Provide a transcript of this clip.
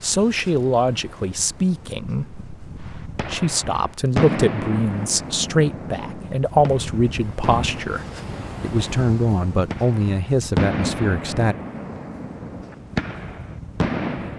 Sociologically speaking, she stopped and looked at Brienne's straight back and almost rigid posture. It was turned on, but only a hiss of atmospheric static.